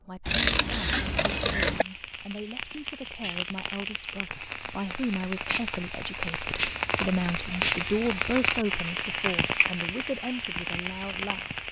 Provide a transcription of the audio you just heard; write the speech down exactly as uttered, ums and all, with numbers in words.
My parents died, and they left me to the care of my eldest brother, by whom I was carefully educated. In the mountains, the door burst open as before, and the wizard entered with a loud laugh.